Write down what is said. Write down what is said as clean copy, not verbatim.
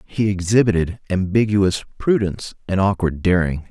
He exhibited ambiguous prudence and awkward daring.